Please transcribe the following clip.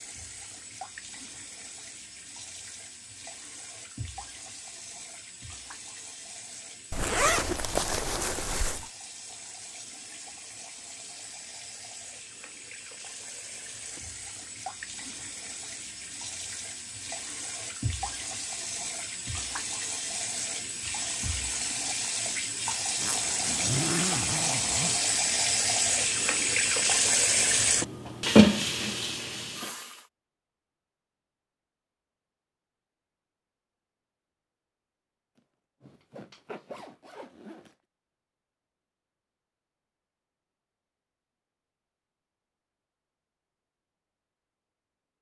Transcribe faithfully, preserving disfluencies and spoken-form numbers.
(no speech)